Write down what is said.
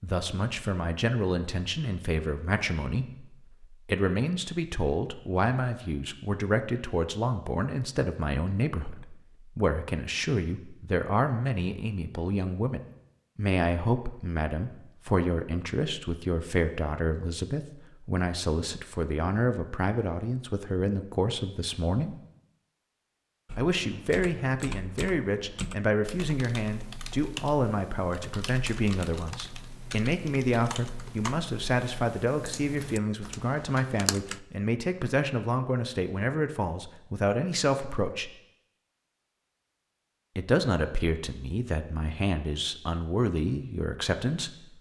Thus much for my general intention in favor of matrimony. It remains to be told why my views were directed towards Longbourn instead of my own neighborhood, where I can assure you there are many amiable young women. May I hope, madam, for your interest with your fair daughter Elizabeth, when I solicit for the honor of a private audience with her in the course of this morning? I wish you very happy and very rich, and by refusing your hand, do all in my power to prevent your being otherwise. In making me the offer, you must have satisfied the delicacy of your feelings with regard to my family, and may take possession of Longbourn estate whenever it falls, without any self-reproach. It does not appear to me that my hand is unworthy your acceptance.